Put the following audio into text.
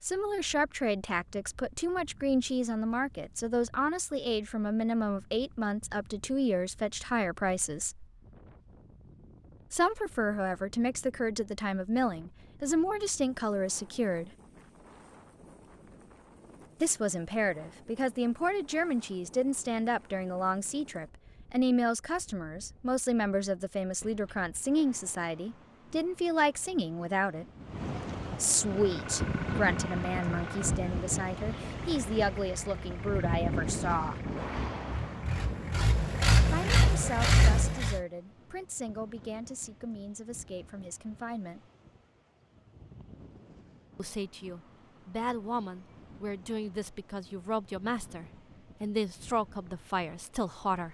Similar sharp trade tactics put too much green cheese on the market, so those honestly aged from a minimum of 8 months up to 2 years fetched higher prices. Some prefer, however, to mix the curds at the time of milling, as a more distinct color is secured. This was imperative, because the imported German cheese didn't stand up during the long sea trip, and Emil's customers, mostly members of the famous Liederkranz Singing Society, didn't feel like singing without it. "Sweet," grunted a man-monkey standing beside her. "He's the ugliest-looking brute I ever saw." Finding himself thus deserted, Prince Zingle began to seek a means of escape from his confinement. I will say to you, "Bad woman, we're doing this because you robbed your master," and then struck up the fire still hotter.